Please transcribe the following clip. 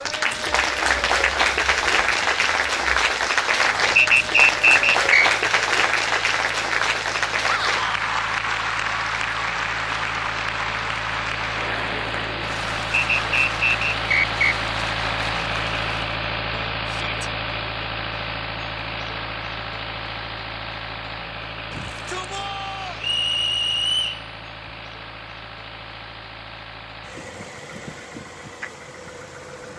(no speech)